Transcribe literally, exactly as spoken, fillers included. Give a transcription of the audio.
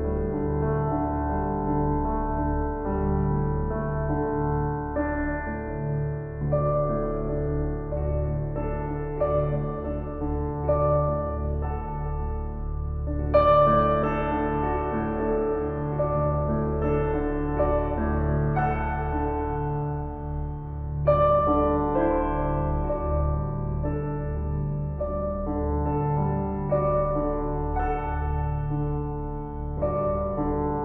(no speech)